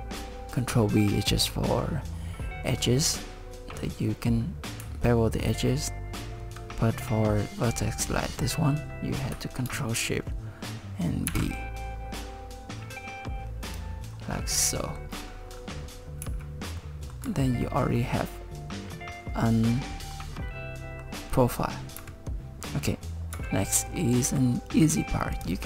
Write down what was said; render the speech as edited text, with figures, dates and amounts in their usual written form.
Control V is just for edges, that you can bevel the edges, but for vertex like this one you have to Control Shift and B, like so. Then you already have a profile. Okay, next is an easy part. You